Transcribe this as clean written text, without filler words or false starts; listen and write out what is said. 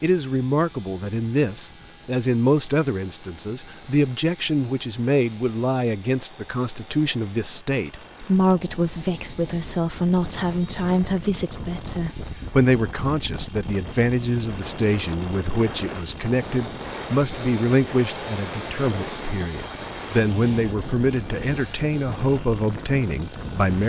It is remarkable that in this, as in most other instances, the objection which is made would lie against the constitution of this state. Margaret was vexed with herself for not having timed her visit better. When they were conscious that the advantages of the station with which it was connected must be relinquished at a determinate period, then when they were permitted to entertain a hope of obtaining, by